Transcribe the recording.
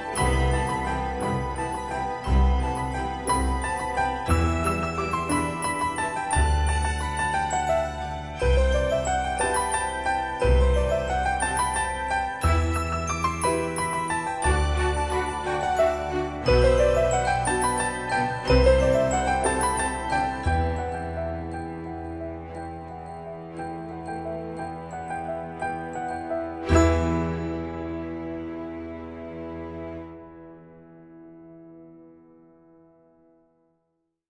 (no speech)